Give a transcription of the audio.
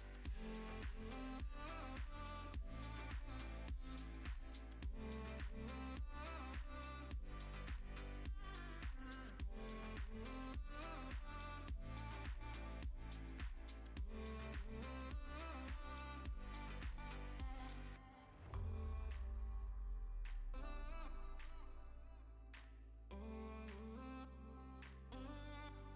(no speech)